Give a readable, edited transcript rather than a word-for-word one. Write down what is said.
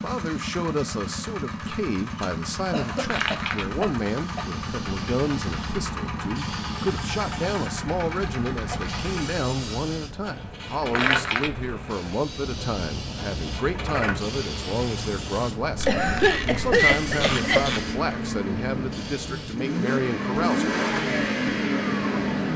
Father showed us a sort of cave by the side of the track where one man, with a couple of guns and a pistol or two, could have shot down a small regiment as they came down one at a time. Apollo used to live here for a month at a time, having great times of it as long as their grog lasted, and sometimes having a tribe of blacks that inhabited the district to make merry and carouse with.